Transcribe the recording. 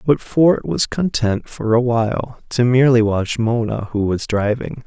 But Fort was content for a while to merely watch Mona, who was driving,